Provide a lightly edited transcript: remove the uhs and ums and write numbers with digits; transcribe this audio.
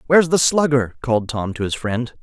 "Where's the slugger?" called Tom to his friend.